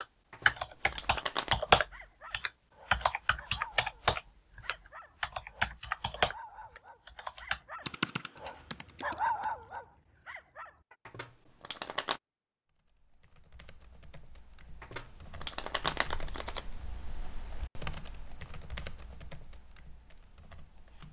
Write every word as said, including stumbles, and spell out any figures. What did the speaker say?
(no speech)